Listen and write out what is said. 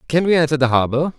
Can we enter the harbor?